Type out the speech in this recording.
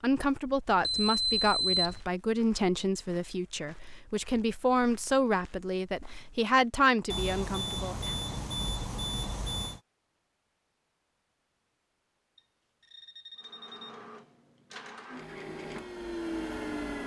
Uncomfortable thoughts must be got rid of by good intentions for the future, which can be formed so rapidly that he had time to be uncomfortable.